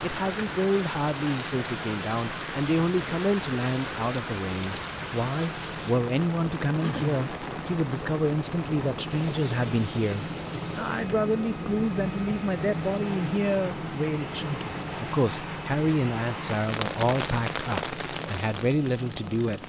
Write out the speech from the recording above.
It hasn't rained hardly since we came down, and they only come in to land out of the rain. Why? Were anyone to come in here, he would discover instantly that strangers had been here. I'd rather leave clues than to leave my dead body in here, wailed Chunky. Of course, Harry and Aunt Sarah were all packed up and had very little to do at